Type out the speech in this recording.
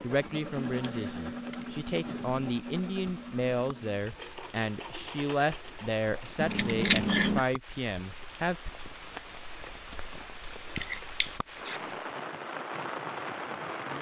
directly from Brindisi. She takes on the Indian mails there, and she left there Saturday at 5 p.m. Have